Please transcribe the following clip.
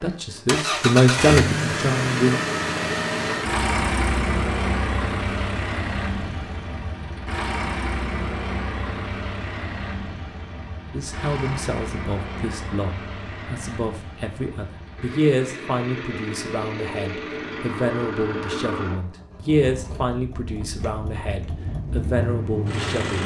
Açısı dimensional canlı. These held themselves above this law, as above every other. The years finally produce around the head a venerable dishevelment.